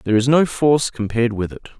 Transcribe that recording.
There is no force compared with it.